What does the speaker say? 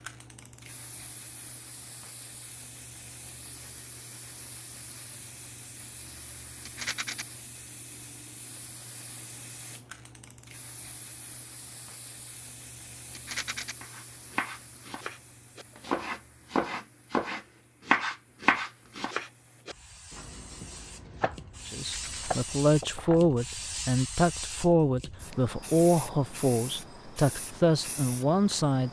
Lurch forward and tucked forward with all her force, tucked thus on one side